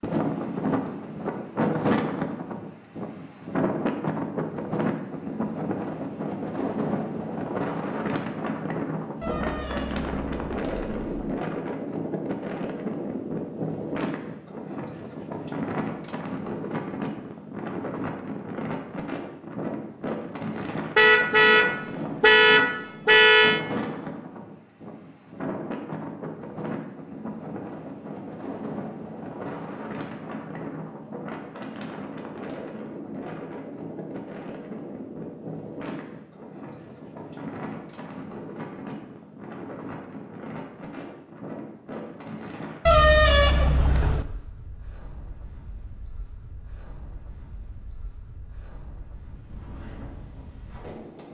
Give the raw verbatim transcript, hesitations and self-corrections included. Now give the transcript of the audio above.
(no speech)